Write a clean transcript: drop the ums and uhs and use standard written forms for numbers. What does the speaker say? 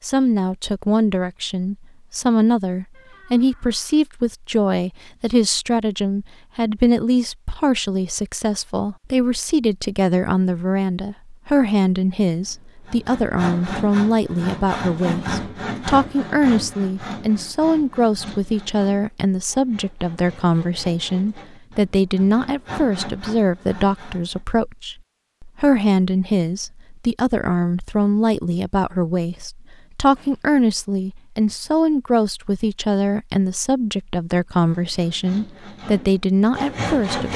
Some now took one direction, some another, and he perceived with joy that his stratagem had been at least partially successful. They were seated together on the veranda, her hand in his, the other arm thrown lightly about her waist, talking earnestly and so engrossed with each other and the subject of their conversation that they did not at first observe the doctor's approach. Her hand in his, the other arm thrown lightly about her waist, talking earnestly and so engrossed with each other and the subject of their conversation that they did not at first observe